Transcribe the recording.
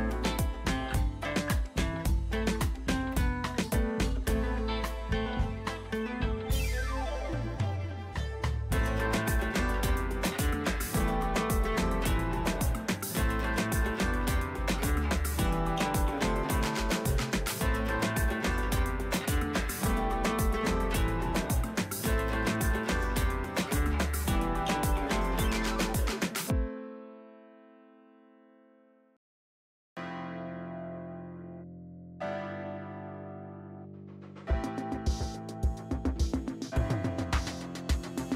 (no speech)